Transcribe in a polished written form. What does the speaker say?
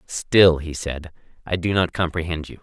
"Still," he said, "I do not comprehend you."